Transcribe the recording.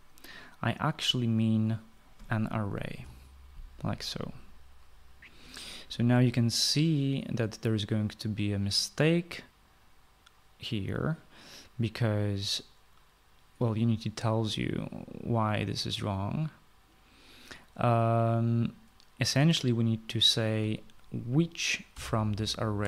I actually mean an array, like so. So now you can see that there is going to be a mistake here because, well, Unity tells you why this is wrong. Essentially, we need to say which from this array